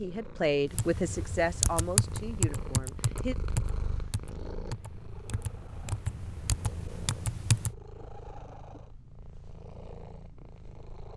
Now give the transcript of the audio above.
he had played with a success almost too uniform.